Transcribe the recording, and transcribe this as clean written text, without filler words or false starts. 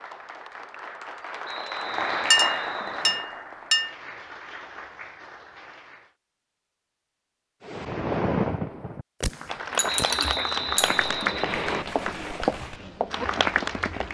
(no speech)